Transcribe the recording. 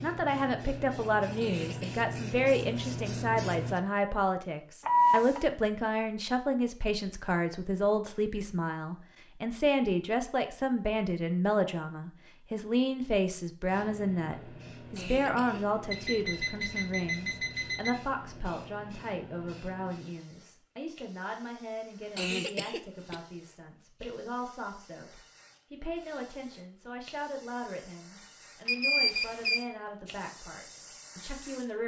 Not that I haven't picked up a lot of news. They've got some very interesting sidelights on high politics. I looked at Blenkiron shuffling his patience cards with his old sleepy smile, and Sandy dressed like some bandit in melodrama, his lean face as brown as a nut, his bare arms all tattooed with crimson rings, and the fox pelt drawn tight over brow and ears. I used to nod my head and get enthusiastic about these stunts, but it was all soft soap. He paid no attention, so I shouted louder at him, and the noise brought a man out of the back part. "Chuck you in the river!"